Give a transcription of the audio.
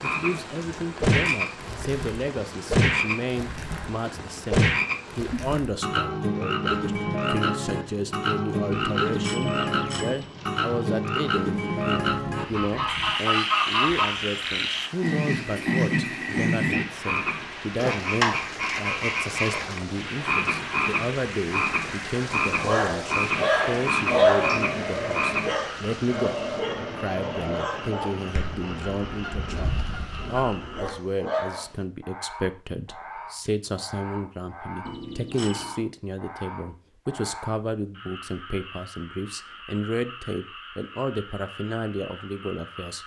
Use everything for them. Save the legacy, switch main much the same. To understand the way that can you suggest any alteration? Well, I was at Eden, you know, and we are great friends. Who knows but what? Leonard would say. Did I remember I exercised undue influence? The other day, we came to the hall and tried to force his way into the house. Let me go, cried Leonard, thinking he had been drawn into a trap. As well as can be expected, said Sir Simon grumpily, taking his seat near the table, which was covered with books and papers and briefs and red tape and all the paraphernalia of legal affairs.